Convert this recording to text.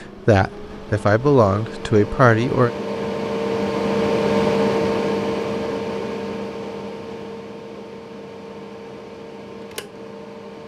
that if I belonged to a party or